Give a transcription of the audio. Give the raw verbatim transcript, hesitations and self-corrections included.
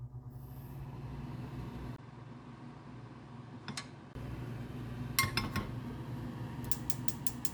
(no speech)